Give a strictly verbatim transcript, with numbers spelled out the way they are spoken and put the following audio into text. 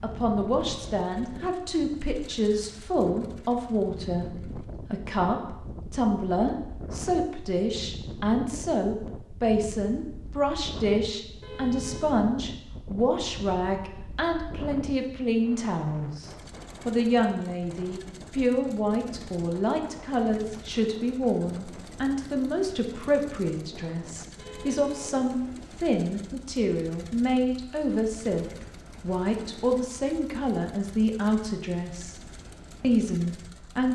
Upon the washstand have two pitchers full of water, a cup, tumbler, soap dish and soap, basin, brush dish and a sponge, wash rag and plenty of clean towels. For the young lady, pure white or light colours should be worn, and the most appropriate dress is of some thin material made over silk, white or the same colour as the outer dress. Season